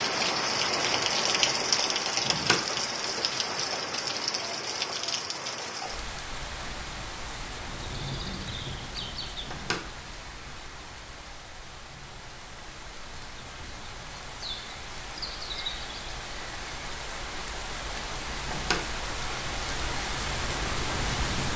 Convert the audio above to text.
(no speech)